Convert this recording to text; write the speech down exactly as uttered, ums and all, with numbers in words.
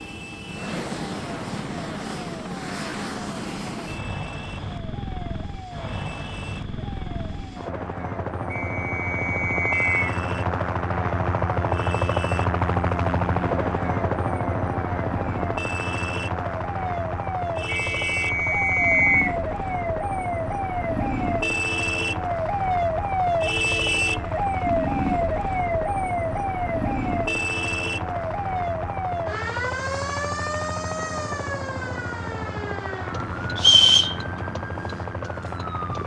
(no speech)